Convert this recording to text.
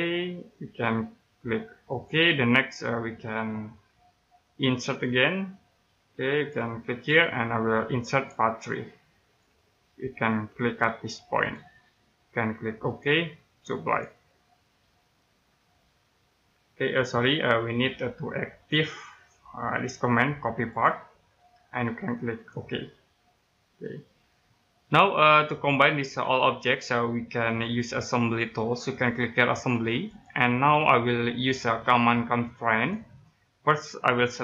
we can click OK. The next we can insert again. Okay, you can click here and I will insert part 3. You can click at this point. You can click OK to apply. Okay, sorry, we need to active this command copy part, and you can click OK. Okay. Now to combine these all objects, we can use assembly tools. You can click here assembly, and now I will use a command constraint. First, I will